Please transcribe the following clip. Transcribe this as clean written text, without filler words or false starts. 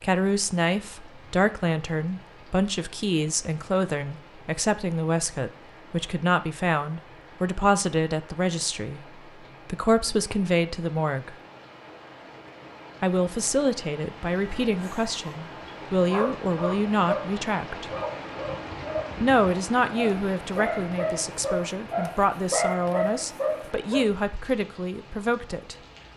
Caderousse knife, dark lantern, bunch of keys, and clothing, excepting the waistcoat, which could not be found, were deposited at the registry. The corpse was conveyed to the morgue. I will facilitate it by repeating the question. Will you or will you not retract? No, it is not you who have directly made this exposure and brought this sorrow on us, but you hypocritically provoked it.